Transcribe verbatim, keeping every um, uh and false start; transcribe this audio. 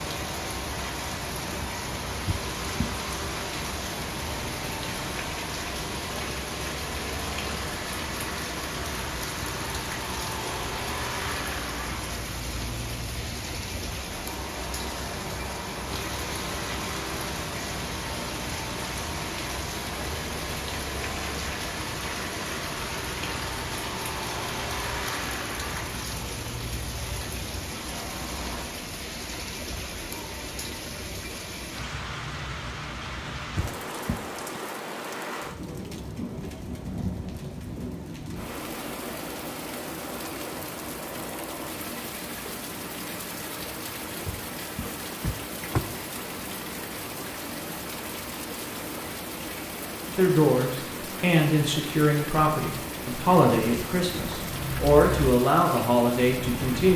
Their doors and in securing property, holiday and Christmas, or to allow the holiday to continue